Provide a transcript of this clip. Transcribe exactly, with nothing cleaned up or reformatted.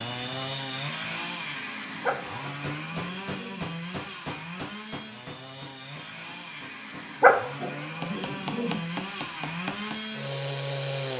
(no speech)